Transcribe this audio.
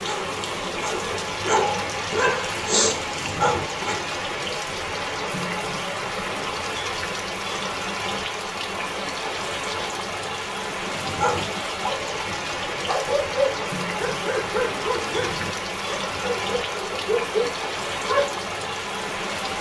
(no speech)